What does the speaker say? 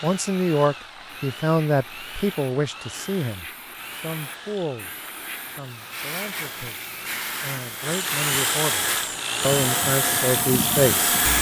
Once in New York, he found that people wished to see him. Some fools, some philanthropists, and a great many reporters. So impressed Sophie's face.